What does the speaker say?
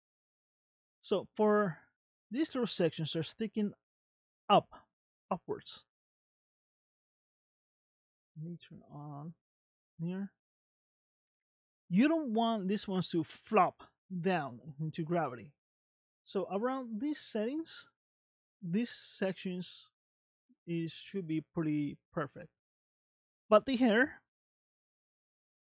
So for these little sections are sticking upwards. Let me turn on here. You don't want these ones to flop down into gravity. So around these settings, these sections should be pretty perfect. But the hair,